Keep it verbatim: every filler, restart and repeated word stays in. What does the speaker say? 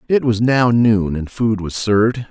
It was now noon and food was served,